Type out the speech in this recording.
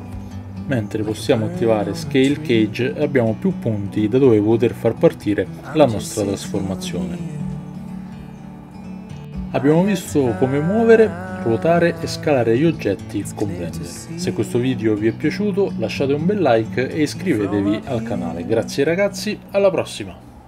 Mentre possiamo attivare Scale Cage abbiamo più punti da dove poter far partire la nostra trasformazione. Abbiamo visto come muovere, ruotare e scalare gli oggetti con Blender. Se questo video vi è piaciuto lasciate un bel like e iscrivetevi al canale. Grazie ragazzi, alla prossima!